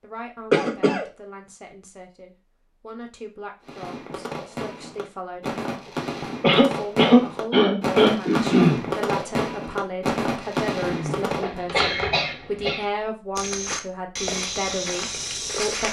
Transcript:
The right arm was bent, the lancet inserted. 1 or 2 black dots sluggishly followed, forming a whole match, the latter a pallid, cadaverous looking person, with the air of one who had been dead a week,